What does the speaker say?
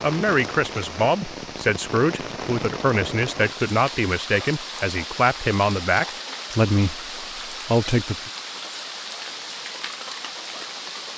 "A Merry Christmas, Bob," said Scrooge, with an earnestness that could not be mistaken, as he clapped him on the back. I'll take the